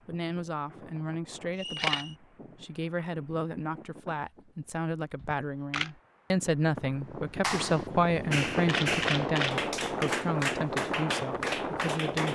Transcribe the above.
but Nan was off and running straight at the barn. She gave her head a blow that knocked her flat and sounded like a battering ram. Nan said nothing, but kept herself quiet and refrained from kicking down, though strongly tempted to do so, because of the